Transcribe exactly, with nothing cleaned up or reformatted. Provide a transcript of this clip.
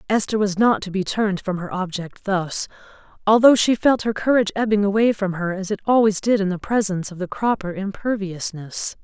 Esther was not to be turned from her object thus, although she felt her courage ebbing away from her as it always did in the presence of the Cropper imperviousness.